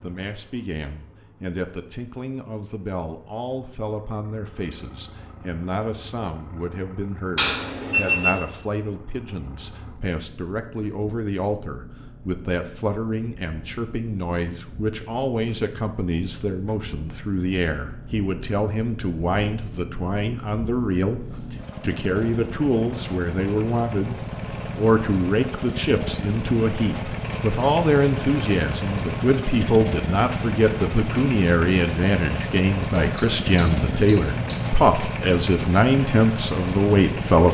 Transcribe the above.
The Mass began, and at the tinkling of the bell all fell upon their faces, and not a sound would have been heard had not a flight of pigeons passed directly over the altar, with that fluttering and chirping noise which always accompanies their motion through the air. He would tell him to wind the twine on the reel, to carry the tools where they were wanted, or to rake the chips into a heap. With all their enthusiasm, the good people did not forget the pecuniary advantage gained by Christian the tailor, puffed as if 9/10 of the weight fell